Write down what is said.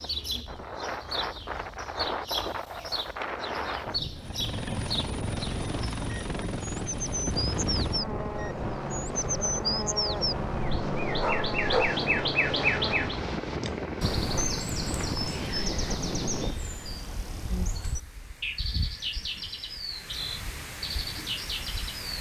(no speech)